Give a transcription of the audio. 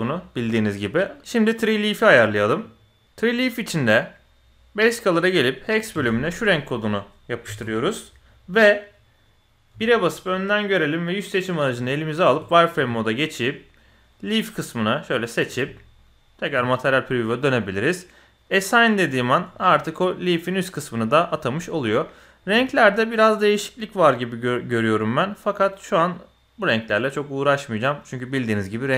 bunu bildiğiniz gibi. Şimdi Tree Leaf'i ayarlayalım. Tree Leaf içinde Base Color'a gelip Hex bölümüne şu renk kodunu yapıştırıyoruz. Ve 1'e basıp önden görelim ve yüz seçim aracını elimize alıp Wireframe moda geçip Leaf kısmına şöyle seçip tekrar Material Preview'a dönebiliriz. Assign dediğim an artık o Leaf'in üst kısmını da atamış oluyor. Renklerde biraz değişiklik var gibi görüyorum ben. Fakat şu an bu renklerle çok uğraşmayacağım. Çünkü bildiğiniz gibi